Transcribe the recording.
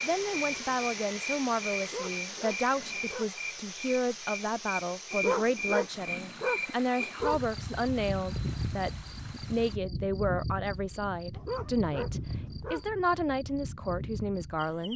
Then they went to battle again so marvelously that doubt it was to hear of that battle for the great bloodshedding, and their hauberks unnailed, that naked they were on every side. Sir Knight, is there not a knight in this court whose name is Garland?